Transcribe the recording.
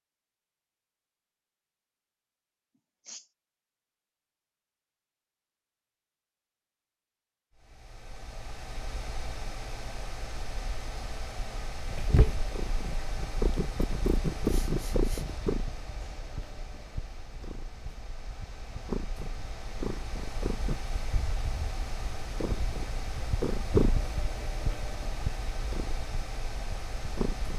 (no speech)